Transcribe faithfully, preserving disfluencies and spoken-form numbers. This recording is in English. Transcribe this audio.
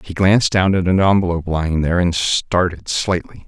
He glanced down at an envelope lying there and started slightly.